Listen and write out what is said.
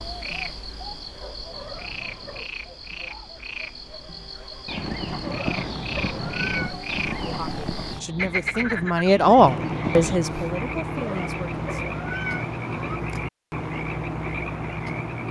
Should never think of money at all. As his political feelings were concerned.